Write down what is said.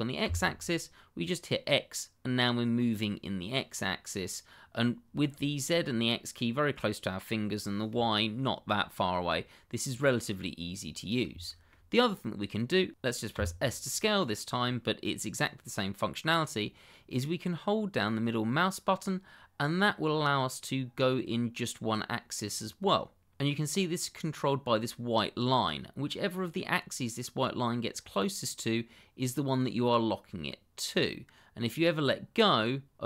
on the x-axis, we just hit X, and now we're moving in the x-axis. And with the Z and the X key very close to our fingers and the Y not that far away, this is relatively easy to use. The other thing that we can do, let's just press S to scale this time, but it's exactly the same functionality, is we can hold down the middle mouse button, and that will allow us to go in just one axis as well. And you can see this is controlled by this white line. Whichever of the axes this white line gets closest to is the one that you are locking it to. And if you ever let go